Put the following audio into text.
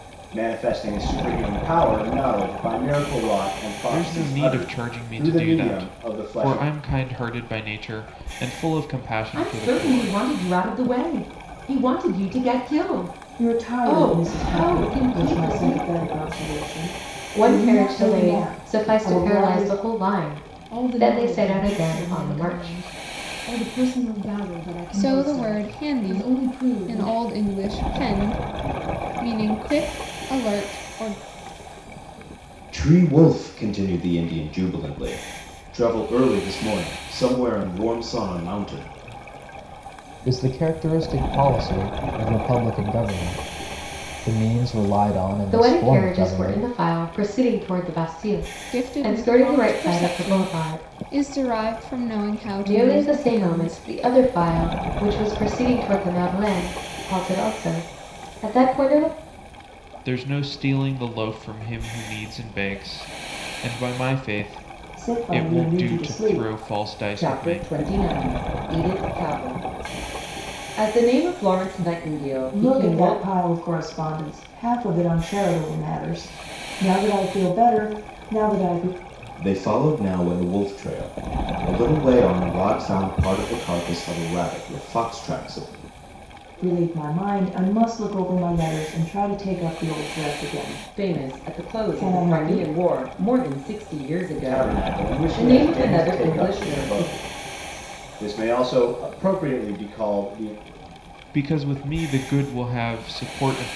manifesting his superhuman power and knowledge by miracle wrought and prophecies. There's no need of charging me to do that, for I am kind-hearted by nature and full of compassion for the poor. I'm certain he wanted you out of the way. He wanted you to get killed. You're tired, Mrs. Howard, was my sympathetic observation. One carriage delay sufficed to paralyze the whole line. Then they set out again on the march. So the word handy in Old English pen, meaning quick, alert, or... Tree Wolf, continued the Indian jubilantly. Traveled early this morning, somewhere in warm sun on a mountain. Is the characteristic policy of Republican government the means relied on in the wedding carriages were in the file proceeding toward the Bastille, and skirting the right side of the boulevard. Is derived from knowing how to... Nearly at the same moment, the other file, which was proceeding toward the Madeleine, halted also. At that point of the... There's no stealing the loaf from him who needs and begs, and by my faith, it won't do to throw false dice with me. Chapter 29. Edith Cavell. At the name of Florence Nightingale, look at that pile of correspondence, half of it on charitable matters. Now that I feel better, now that I've... They followed now in the wolf trail. A little way on the rod found part of the carcass of a rabbit with fox tracks of it. Relieve my mind, I must look over my letters and try to take up the old thread again. Famous at the close of the Crimean War, more than 60 years ago. The name of another English book. This may also appropriately be called the... Because with me the good will have support and